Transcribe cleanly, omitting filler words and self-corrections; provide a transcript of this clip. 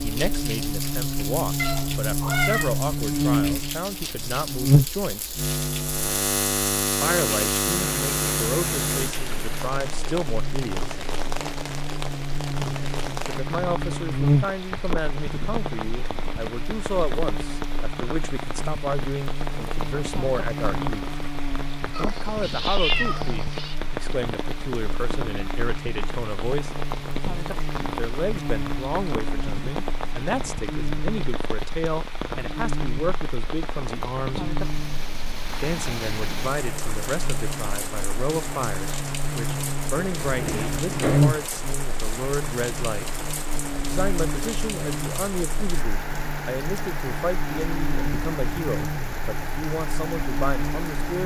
He next made an attempt to walk, but after several awkward trials, found he could not move his joints. Firelight seemed to make the ferocious faces of the tribe still more hideous. If my officers will kindly command me to conquer you, I will do so at once, after which we can stop arguing and converse more at our ease. Don't call it the hollow tooth, please, exclaimed the peculiar person in an irritated tone of voice. Their legs bend the wrong way for jumping, and that stick isn't any good for a tail, and it has to be worked with those big clumsy arms. Dancing men were divided from the rest of the tribe by a row of fires, which, burning brightly, lit the horrid scene with a lurid red light. Designed my position as the army of Uzubu, I enlisted to fight the enemy and become a hero, but if you want someone to buy an honest